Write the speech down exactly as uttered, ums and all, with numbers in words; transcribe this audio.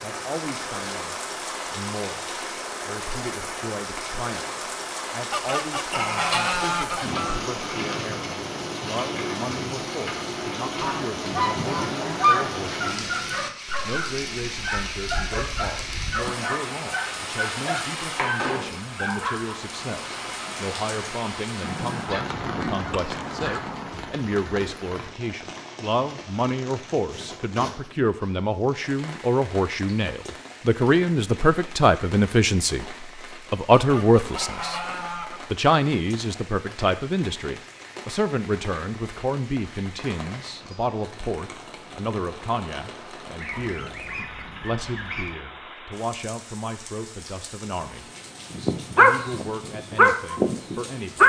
like always found more. I repeat it with joy, with triumph. I have always found an opportunity to live through the air. Love and money were forced, but not pure from the unfortunately fair fortune. No great race adventure can go far, nor endure long, which has no deeper foundation than material success, no higher prompting than conquest for conquest's sake, and mere race glorification. Love, money, or force could not procure from them a horseshoe or a horseshoe nail. The Korean is the perfect type of inefficiency, of utter worthlessness. The Chinese is the perfect type of industry. A servant returned with corned beef in tins, a bottle of port, another of cognac, and beer, blessed beer, to wash out from my throat the dust of an army. We will work at anything, for anything,